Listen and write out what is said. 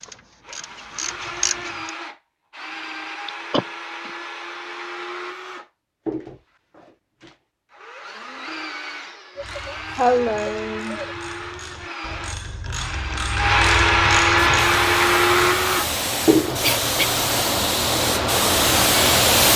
Hello.